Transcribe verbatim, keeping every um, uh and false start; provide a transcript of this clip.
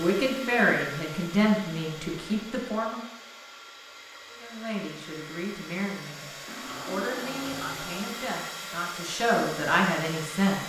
The wicked fairy had condemned me to keep the form of a young lady should agree to marry me, ordered me on pain of death not to show that I had any sense.